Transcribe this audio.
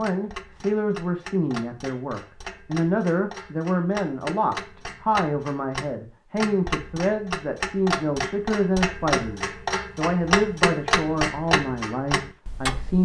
One, sailors were singing at their work. In another, there were men aloft, high over my head, hanging to threads that seemed no thicker than a spider's. Though I had lived by the shore all my life, I've seen